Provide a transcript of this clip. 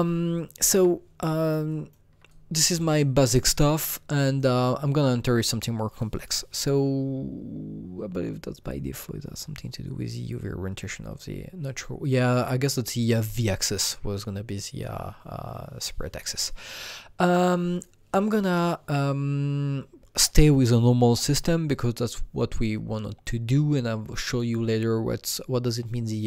This is my basic stuff, and I'm gonna enter something more complex. So I believe that's by default. That's something to do with the UV orientation of the natural. Yeah, I guess that the v-axis was gonna be the separate axis. I'm gonna stay with a normal system because that's what we wanted to do, and I will show you later what does it mean the